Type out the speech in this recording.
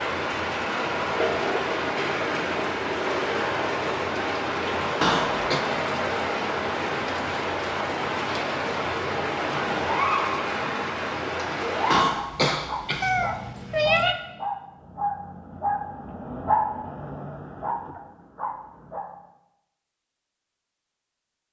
(no speech)